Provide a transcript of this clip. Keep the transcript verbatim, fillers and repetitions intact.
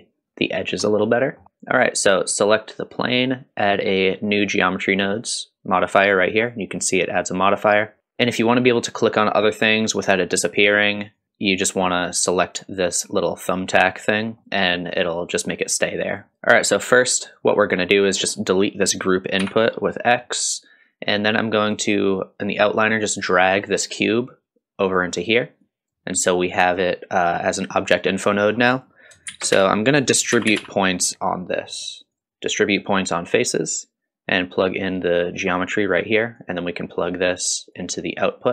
the edges a little better. All right, so select the plane, add a new geometry nodes modifier right here. You can see it adds a modifier. And if you want to be able to click on other things without it disappearing, you just want to select this little thumbtack thing and it'll just make it stay there. All right, so first what we're going to do is just delete this group input with X, and then I'm going to, in the outliner, just drag this cube over into here. And so we have it uh, as an object info node now. So I'm going to distribute points on this, distribute points on faces, and plug in the geometry right here, and then we can plug this into the output.